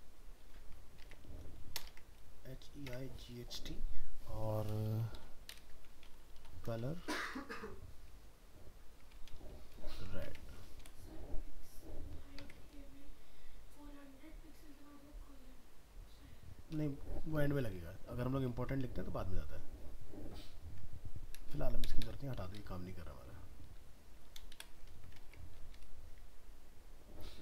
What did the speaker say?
HEIGHT और colour red. नहीं वो एंड में लगेगा, अगर हम लोग इम्पोर्टेंट लिखते हैं तो बाद में जाता है। फिलहाल हम इसकी जरूरत नहीं, हटा दो, ये काम नहीं कर रहा हमारा।